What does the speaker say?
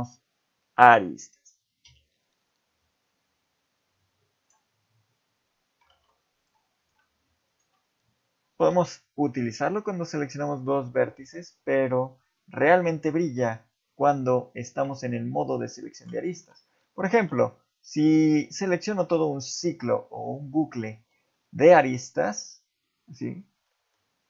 aristas. Podemos utilizarlo cuando seleccionamos dos vértices, pero realmente brilla cuando estamos en el modo de selección de aristas. Por ejemplo, si selecciono todo un ciclo o un bucle de aristas, ¿sí?,